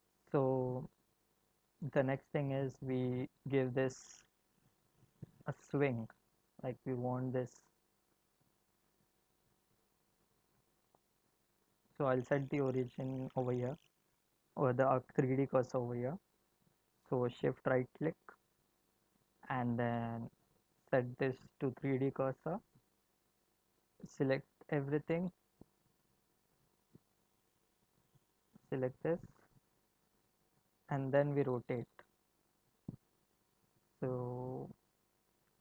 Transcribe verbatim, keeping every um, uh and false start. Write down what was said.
So the next thing is we give this a swing, like we want this. So I'll set the origin over here, or the Arc three D cursor over here. So shift right click and then set this to three D cursor, select everything, select this, and then we rotate. So